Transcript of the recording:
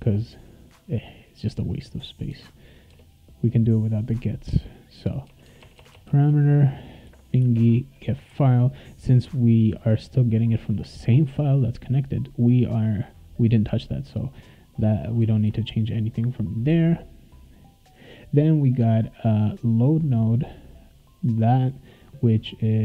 because it's just a waste of space. We can do it without the gets. So parameter thingy get file. Since we are still getting it from the same file that's connected, we didn't touch that, so that we don't need to change anything from there. Then we got load node, that which is